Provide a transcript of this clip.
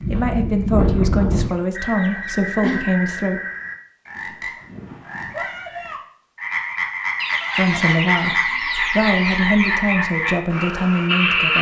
It might have been thought he was going to swallow his tongue, so full became his throat. Grandson Laval. Raoul had 100 times heard Job and D'Artagnan named together,